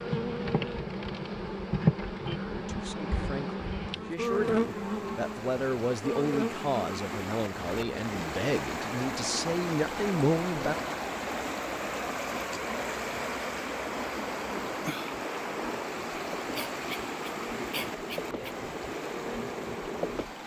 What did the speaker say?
To speak frankly, she assured him that the weather was the only cause of her melancholy and begged me to say nothing more about it.